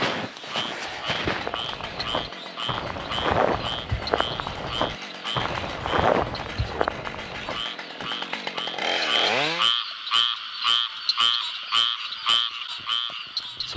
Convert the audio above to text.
(no speech)